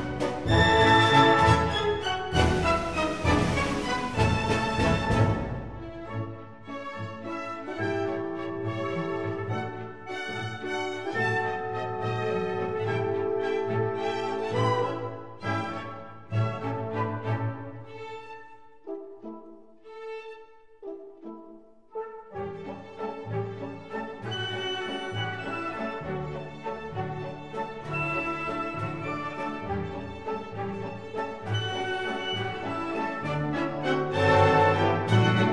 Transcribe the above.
(no speech)